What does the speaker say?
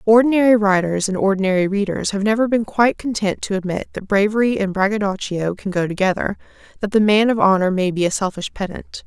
Ordinary writers and ordinary readers have never been quite content to admit that bravery and braggadocio can go together, that the man of honor may be a selfish pedant.